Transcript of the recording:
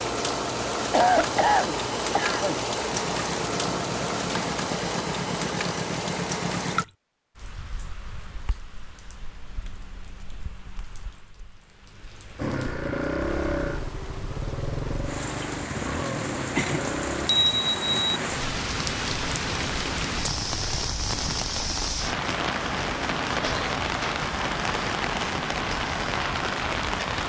(no speech)